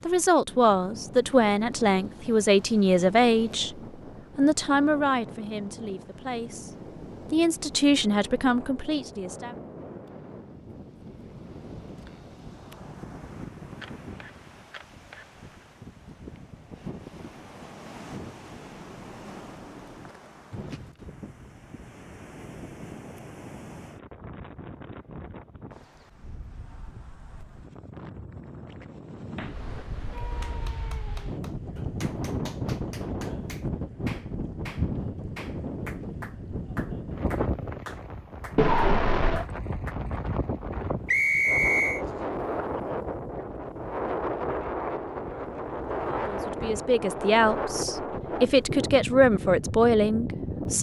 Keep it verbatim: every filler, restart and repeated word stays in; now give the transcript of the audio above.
The result was that when at length he was eighteen years of age, and the time arrived for him to leave the place, the institution had become completely established. Be as big as the Alps, if it could get room for its boiling.